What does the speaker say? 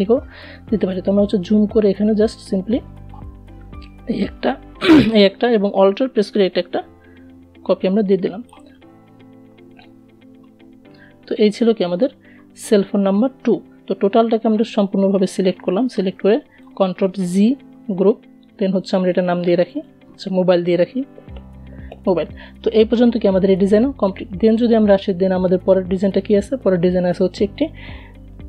দেখো দিতে পারি। তোমরা হচ্ছে জুম করে এখানে জাস্ট সিম্পলি এই একটা এবং অল্টার প্রেস করে একটা কপি আমরা দিয়ে দিলাম। তো এই ছিল কি আমাদের সেল ফোন নাম্বার 2। তো টোটালটাকে আমরা সম্পূর্ণভাবে সিলেক্ট করলাম, সিলেক্ট করে কন্ট্রোল জি গ্রুপ, দেন হচ্ছে আমরা এটা নাম দিয়ে রাখি, আচ্ছা মোবাইল দিয়ে রাখি, মোবাইল। তো এই পর্যন্ত কি আমাদের এই ডিজাইনও কমপ্লিট। দেন যদি আমরা আসি, দেন আমাদের পরের ডিজাইনটা কি আছে, পরের ডিজাইন আছে হচ্ছে একটি